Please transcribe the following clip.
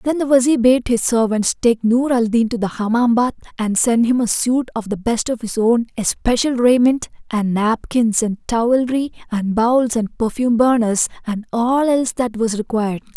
Then the wazir bade his servants take Nur al-Din to the hammam bath and send him a suit of the best of his own, a special raiment, and napkins and towelry and bowls and perfume burners and all else that was required.